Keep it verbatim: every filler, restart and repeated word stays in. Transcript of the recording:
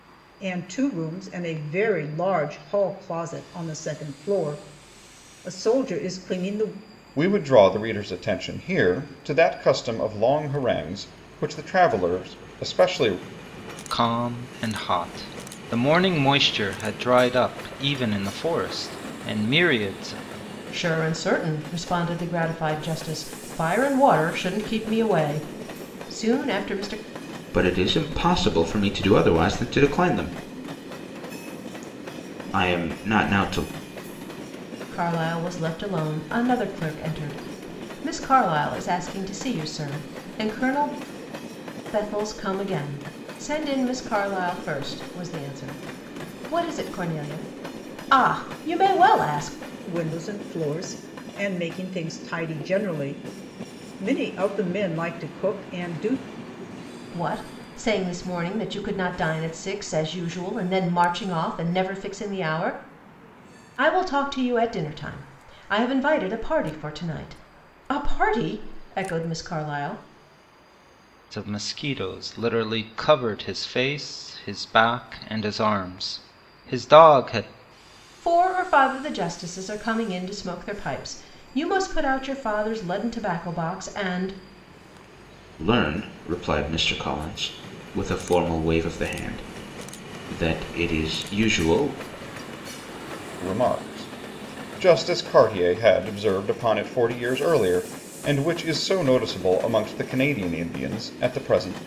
and two rooms and a very large hall closet on the second floor. A soldier is cleaning the... We would draw the reader's attention here to that custom of long harangues which the travelers especially... Calm and hot. The morning moisture had dried up even in the forest, and myriads... Sure and certain, responded the gratified justice. Fire and water shouldn't keep me away. Soon after Mister But it is impossible for me to do otherwise than to decline them. I am not now to... Carlyle was left alone. Another clerk entered. Miss Carlyle is asking to see you, sir, and Colonel Bethel's come again. Send in Miss Carlyle first, was the answer. What is it, Cornelia? Ah, you may well ask. Windows and floors, and making things tidy generally. Many of the men like to cook and do... What? Saying this morning that you could not dine at six as usual, and then marching off and never fixing the hour? I will talk to you at dinner time. I have invited a party for tonight. A party? Echoed Miss Carlyle. Of mosquitoes literally covered his face, his back, and his arms. His dog had... Four or five of the justices are coming in to smoke their pipes. You must put out your father's leaden tobacco box and... Learn, replied Mister Collins, with a formal wave of the hand, that it is usual... Remarks, just as Cartier had observed upon it forty years earlier, and which is so noticeable amongst the Canadian Indians at the present